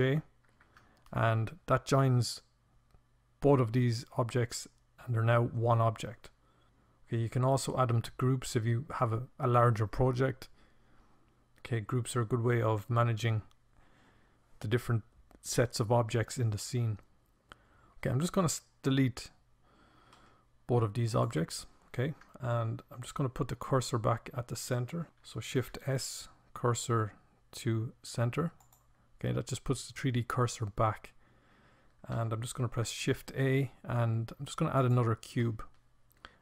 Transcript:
and that joins both of these objects, and they're now one object. Okay, you can also add them to groups if you have a larger project. Okay, groups are a good way of managing the different sets of objects in the scene. Okay, I'm just going to delete both of these objects. Okay, and I'm just going to put the cursor back at the center. So Shift S, cursor to center. Okay, that just puts the 3D cursor back. And I'm just going to press Shift A, and I'm just going to add another cube.